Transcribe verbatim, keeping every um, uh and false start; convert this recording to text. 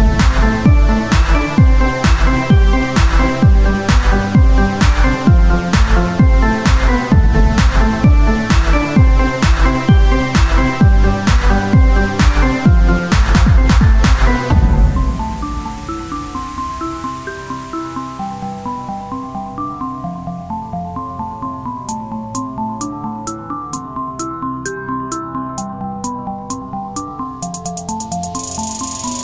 (no speech)